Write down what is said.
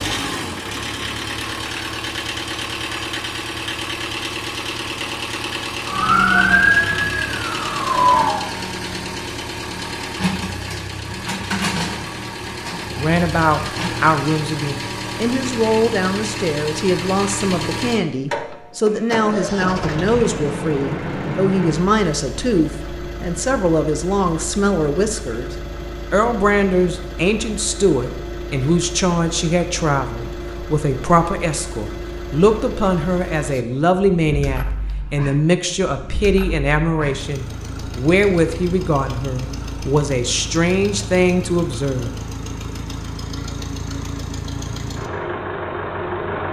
Ran about our rooms again. In his roll down the stairs, he had lost some of the candy, so that now his mouth and nose were free, though he was minus a tooth, and several of his long smeller whiskers. Earl Brander's ancient steward, in whose charge she had traveled with a proper escort, looked upon her as a lovely maniac, and the mixture of pity and admiration wherewith he regarded her was a strange thing to observe.